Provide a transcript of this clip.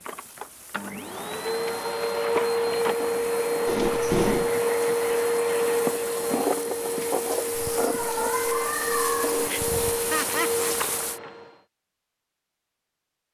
(no speech)